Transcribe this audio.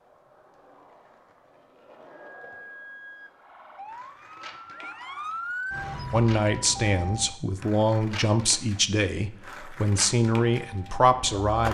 One-night stands with long jumps each day, when scenery and props arrive